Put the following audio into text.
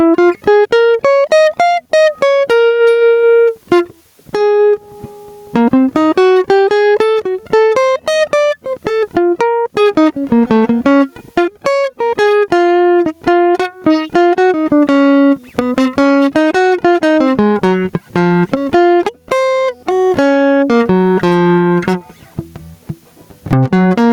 (no speech)